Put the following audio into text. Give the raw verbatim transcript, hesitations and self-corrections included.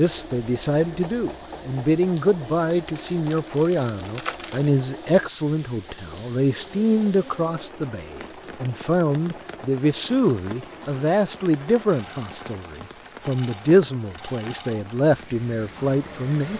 This they decided to do, and bidding good-bye to Signor Floriano and his excellent hotel, they steamed across the bay, and found the Vesuve a vastly different hostelry from the dismal place they had left in their flight from Naples.